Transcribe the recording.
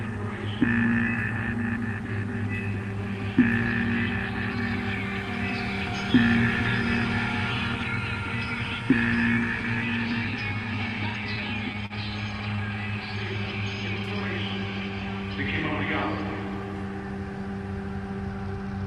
(no speech)